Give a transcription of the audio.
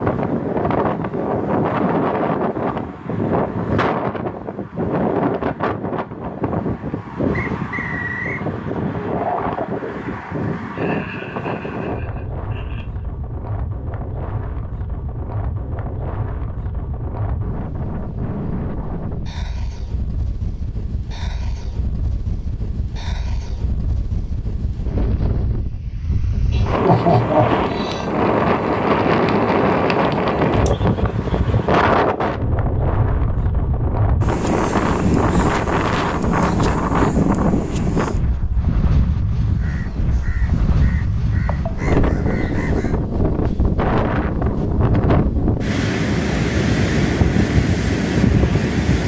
(no speech)